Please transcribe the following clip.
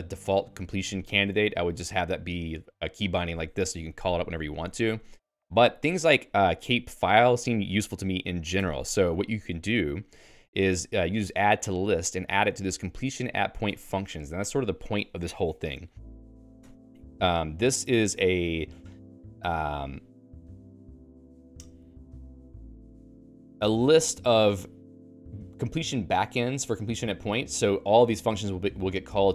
default completion candidate, I would just have that be a key binding like this, so you can call it up whenever you want to. But things like cape file seem useful to me in general. So what you can do is use add to list and add it to this completion at point functions. And that's sort of the point of this whole thing. This is a list of completion backends for completion at points. So all of these functions will get called